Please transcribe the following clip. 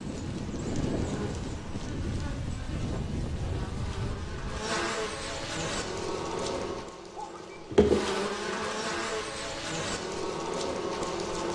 (no speech)